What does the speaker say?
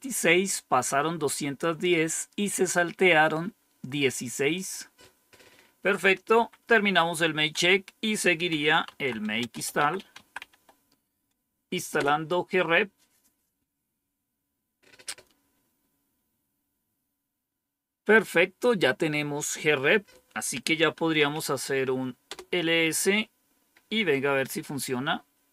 26 pasaron 210 y se saltearon 16. Perfecto, terminamos el make check y seguiría el make install. Instalando grep. Perfecto, ya tenemos grep, así que ya podríamos hacer un ls y venga a ver si funciona.